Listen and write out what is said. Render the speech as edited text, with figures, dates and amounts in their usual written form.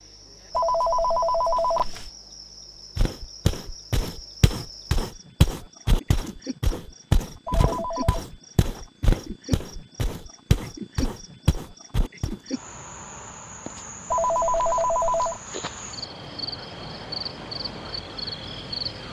(no speech)